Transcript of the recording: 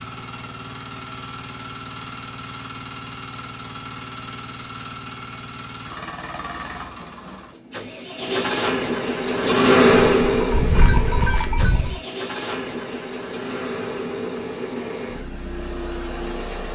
(no speech)